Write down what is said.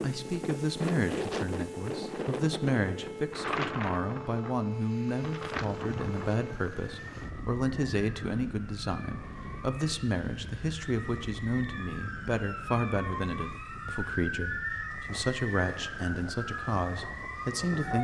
I speak of this marriage, returned Nicholas, of this marriage fixed for tomorrow by one who never faltered in a bad purpose, or lent his aid to any good design, of this marriage, the history of which is known to me, better, far better than it is, beautiful creature, to such a wretch, and in such a cause, that seemed to think